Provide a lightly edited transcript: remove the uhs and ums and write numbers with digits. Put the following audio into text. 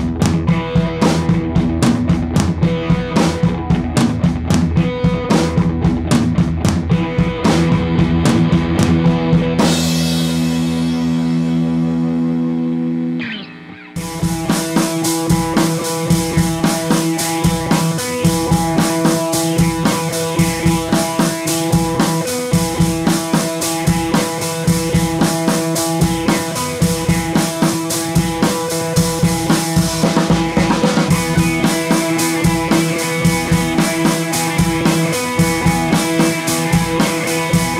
(no speech)